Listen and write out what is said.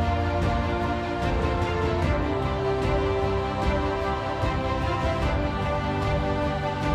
(no speech)